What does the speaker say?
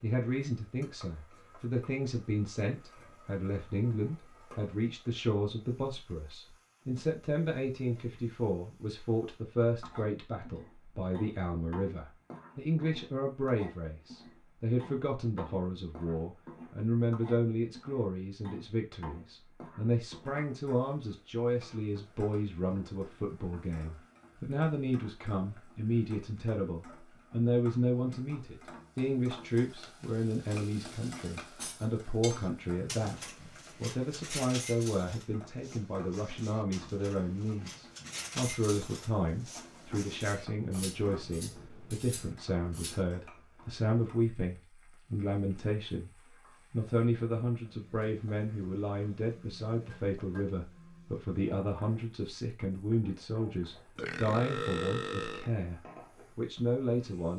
He had reason to think so, for the things had been sent, had left England, had reached the shores of the Bosphorus. In September 1854 was fought the first great battle by the Alma River. The English are a brave race. They had forgotten the horrors of war and remembered only its glories and its victories, and they sprang to arms as joyously as boys run to a football game. But now the need was come, immediate and terrible, and there was no one to meet it. The English troops were in an enemy's country, and a poor country at that. Whatever supplies there were had been taken by the Russian armies for their own needs. After a little time, through the shouting and rejoicing, a different sound was heard, a sound of weeping and lamentation, not only for the hundreds of brave men who were lying dead beside the fatal river, but for the other hundreds of sick and wounded soldiers, dying for want of care, which no later one